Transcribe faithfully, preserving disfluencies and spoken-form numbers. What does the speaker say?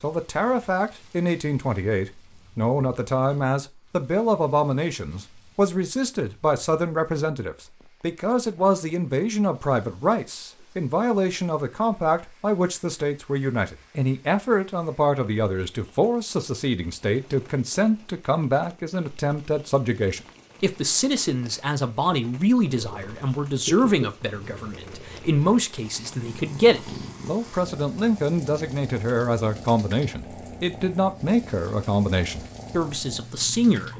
till the Tariff Act in eighteen twenty-eight, known at the time as the Bill of Abominations, was resisted by Southern representatives because it was the invasion of private rights in violation of the compact by which the states were united. Any effort on the part of the others to force a seceding state to consent to come back is an attempt at subjugation. If the citizens as a body really desired and were deserving of better government, in most cases they could get it. Though President Lincoln designated her as a combination, it did not make her a combination. Purposes of the singer